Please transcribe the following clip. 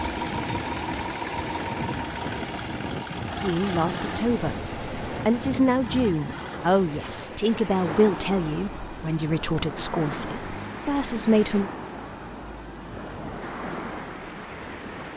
Here last October, and it is now June. Oh yes, Tinker Bell will tell you, Wendy retorted scornfully. Glass was made from